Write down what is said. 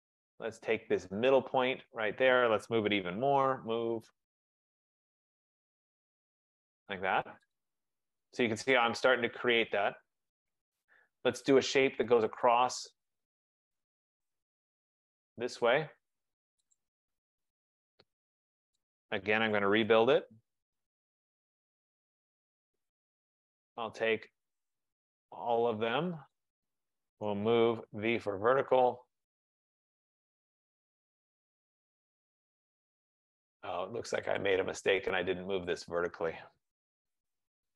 Let's take this middle point right there. Let's move it even more. Move. Like that. So you can see I'm starting to create that. Let's do a shape that goes across this way. Again, I'm going to rebuild it. I'll take all of them. We'll move V for vertical. Oh, it looks like I made a mistake and I didn't move this vertically.